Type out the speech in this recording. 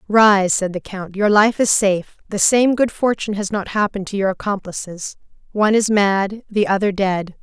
"Rise," said the Count. "Your life is safe. The same good fortune has not happened to your accomplices. One is mad, the other dead.